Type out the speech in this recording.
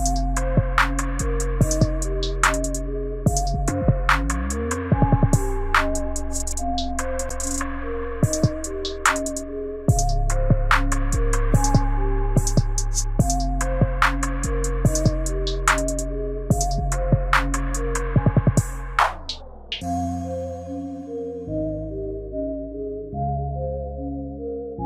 (no speech)